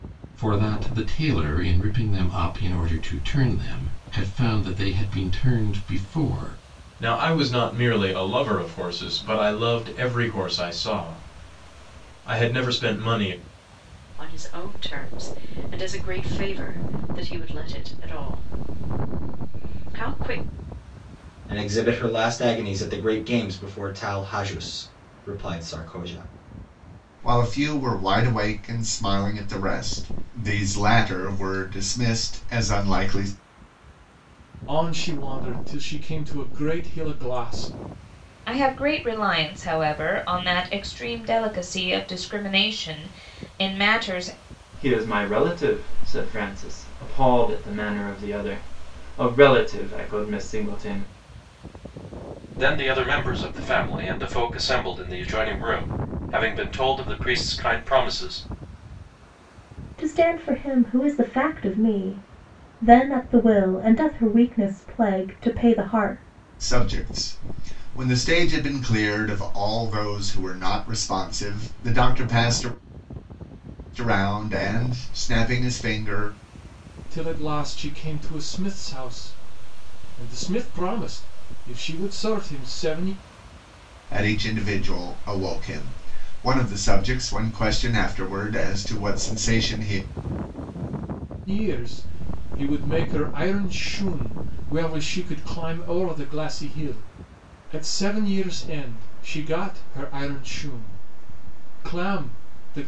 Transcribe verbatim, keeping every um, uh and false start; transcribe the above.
for that the tailor, in ripping them up in order to turn them, had found that they had been turned before. Now I was not merely a lover of horses, but I loved every horse I saw. I had never spent money on his own terms, and as a great favour that he would let it at all. How quick... And exhibit her last agonies at the great games before Tal Hajus, replied Sarkoja. While a few were wide awake and smiling at the rest, these latter were dismissed as unlikely. On she wandered till she came to a great hill of glass. I have great reliance, however, on that extreme delicacy of discrimination in matters. He is my relative, said Francis, appalled at the manner of the other. A relative, echoed Miss Singleton. Then the other members of the family and the folk assembled in the adjoining room, having been told of the priest's kind promises to stand for him who is the fact of me, then at the will, and doth her weakness plague to pay the heart. Subjects. When the stage had been cleared of all those who were not responsive, the doctor passed around and, snapping his finger, till at last she came to a smith's house, and the smith promised, if she would serve him seventy, at each individual awoke him. One of the subjects, when questioned afterward as to what sensation he years, he would make her iron shoon wherewith she could climb o'er the glassy hill. At seven years' end she got her iron shoon. Clam